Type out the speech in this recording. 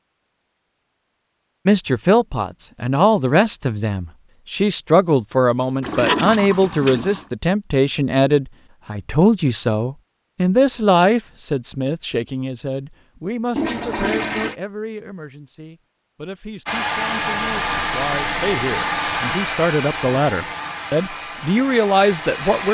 Mr. Philpotts and all the rest of them." She struggled for a moment, but unable to resist the temptation, added, "I told you so." "In this life," said Smith, shaking his head, "we must be prepared for every emergency. But if he's too strong for you, why, stay here." And he started up the ladder. "Ed, do you realize that what we're